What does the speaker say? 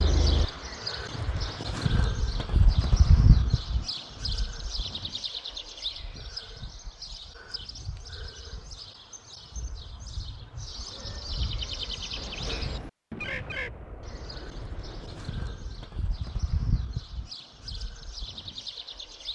(no speech)